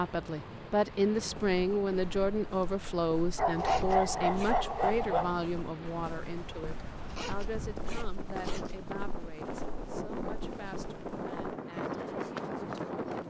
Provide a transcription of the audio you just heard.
rapidly. But in the spring, when the Jordan overflows and pours a much greater volume of water into it, how does it come that it evaporates so much faster than at any other time in